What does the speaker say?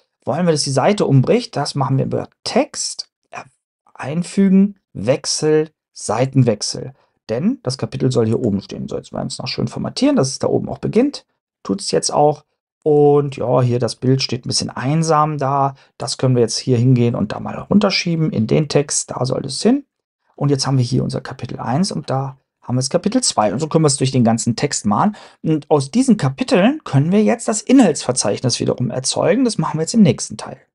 Wollen wir, dass die Seite umbricht? Das machen wir über Text, einfügen, Wechsel, Seitenwechsel. Denn das Kapitel soll hier oben stehen. So, jetzt werden wir es noch schön formatieren, dass es da oben auch beginnt. Tut es jetzt auch. Und ja, hier das Bild steht ein bisschen einsam da. Das können wir jetzt hier hingehen und da mal runterschieben in den Text. Da soll es hin. Und jetzt haben wir hier unser Kapitel 1 und da haben wir das Kapitel 2. Und so können wir es durch den ganzen Text malen. Und aus diesen Kapiteln können wir jetzt das Inhaltsverzeichnis wiederum erzeugen. Das machen wir jetzt im nächsten Teil.